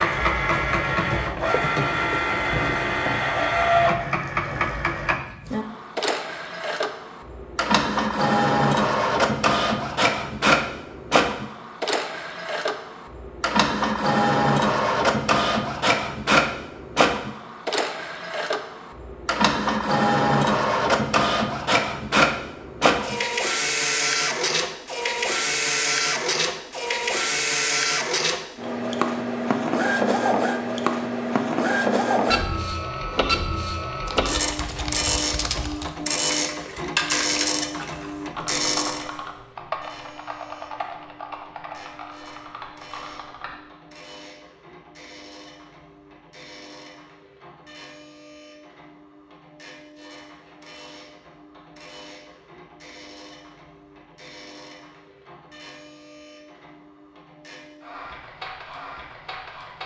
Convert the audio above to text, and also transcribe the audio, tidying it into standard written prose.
Ja.